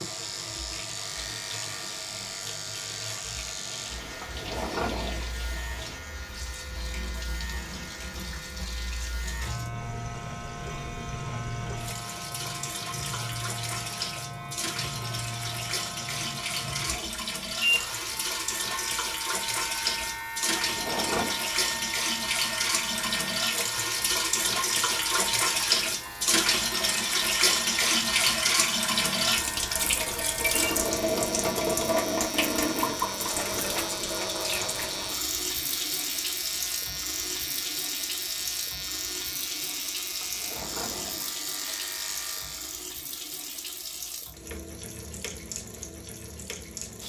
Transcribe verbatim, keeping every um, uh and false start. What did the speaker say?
(no speech)